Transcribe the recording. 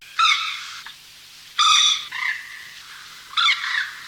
(no speech)